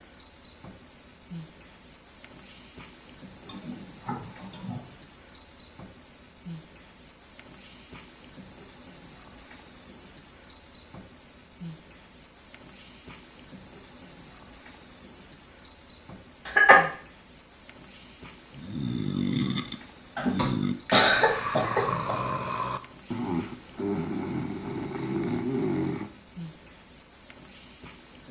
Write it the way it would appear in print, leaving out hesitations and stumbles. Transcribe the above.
(no speech)